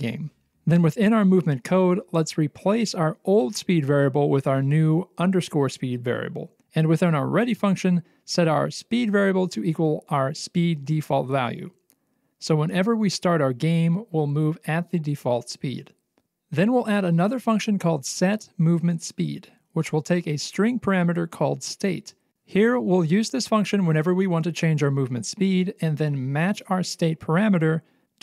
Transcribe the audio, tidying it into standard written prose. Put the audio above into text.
game. Then within our movement code, let's replace our old speed variable with our new _speed variable. And within our ready function, set our speed variable to equal our speed default value. So whenever we start our game, we'll move at the default speed. Then we'll add another function called setMovementSpeed, which will take a string parameter called state. Here, we'll use this function whenever we want to change our movement speed and then match our state parameter